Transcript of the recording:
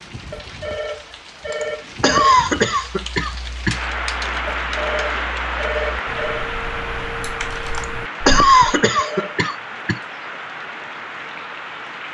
(no speech)